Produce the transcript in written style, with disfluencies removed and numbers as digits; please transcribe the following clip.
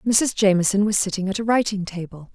Mrs. Jameson was sitting at a writing table.